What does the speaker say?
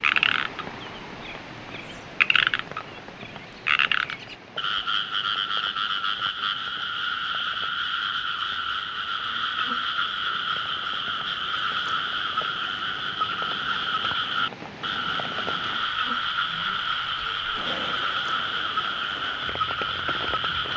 (no speech)